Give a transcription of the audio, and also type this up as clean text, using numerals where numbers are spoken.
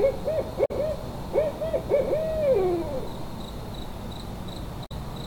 (no speech)